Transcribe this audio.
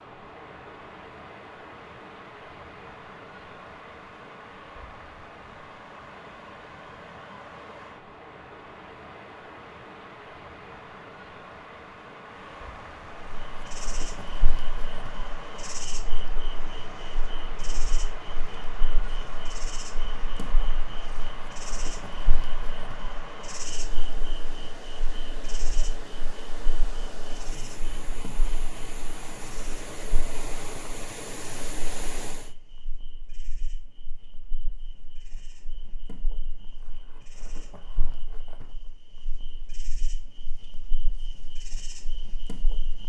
(no speech)